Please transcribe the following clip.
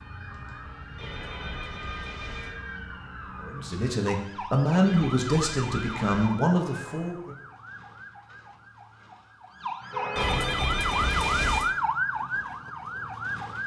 In Italy, a man who was destined to become one of the four...